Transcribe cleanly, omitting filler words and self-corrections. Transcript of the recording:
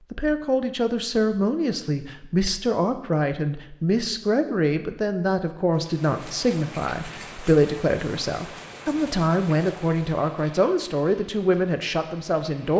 The pair called each other ceremoniously Mr. Arkwright and Miss Greggory, but then that, of course, did not signify, Billy declared to herself. Come the time when, according to Arkwright's own story, the two women had shut themselves indoors